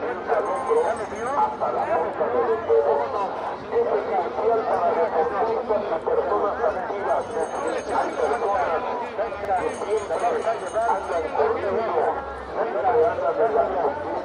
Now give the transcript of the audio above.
(no speech)